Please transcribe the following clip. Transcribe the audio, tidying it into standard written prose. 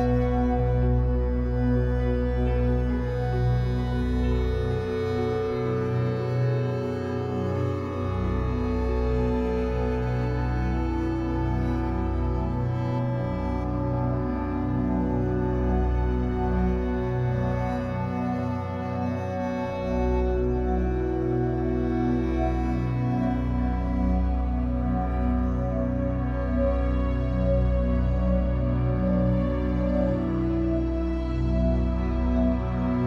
(no speech)